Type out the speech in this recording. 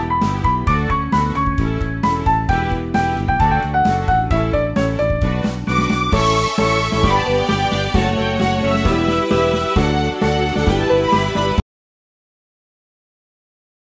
(no speech)